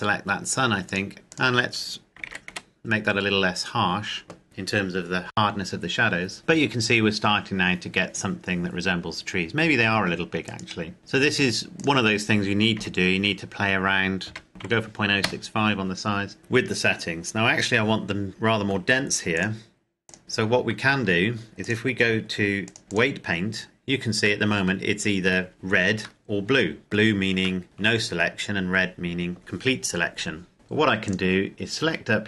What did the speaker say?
select that sun, I think, and let's make that a little less harsh in terms of the hardness of the shadows. But you can see we're starting now to get something that resembles the trees. Maybe they are a little big actually. So this is one of those things you need to do. You need to play around. We'll go for 0.065 on the size with the settings. Now actually I want them rather more dense here. So what we can do is if we go to weight paint, you can see at the moment it's either red or blue. Blue meaning no selection and red meaning complete selection. But what I can do is select up